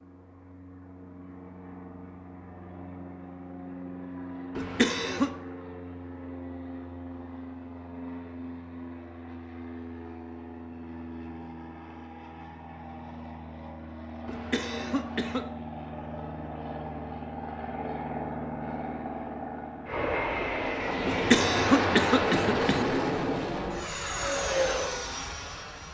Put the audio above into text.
(no speech)